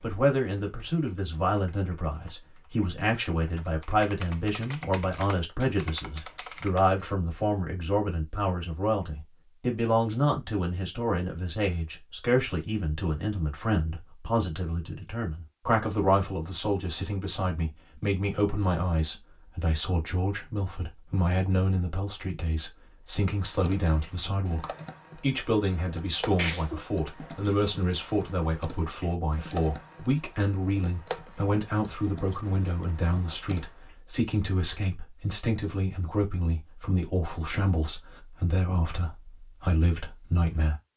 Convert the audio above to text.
But whether in the pursuit of this violent enterprise he was actuated by private ambition or by honest prejudices, derived from the former exorbitant powers of royalty, it belongs not to an historian of this age, scarcely even to an intimate friend, positively to determine. The crack of the rifle of the soldier sitting beside me made me open my eyes, and I saw George Milford, whom I had known in the Pell Street days, sinking slowly down to the sidewalk. Each building had to be stormed like a fort, and the mercenaries fought their way upward floor by floor. Weak and reeling, I went out through the broken window and down the street, seeking to escape, instinctively and gropingly, from the awful shambles, and thereafter I lived nightmare.